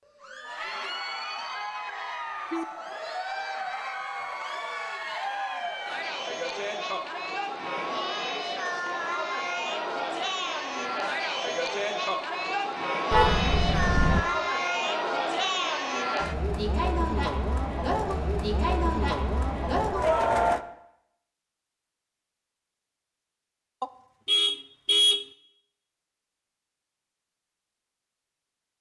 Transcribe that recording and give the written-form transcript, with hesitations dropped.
(no speech)